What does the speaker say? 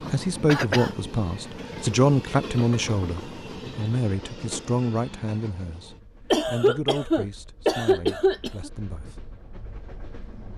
As he spoke of what was past, Sir John clapped him on the shoulder, while Mary took his strong right hand in hers, and the good old priest, smiling, blessed them both.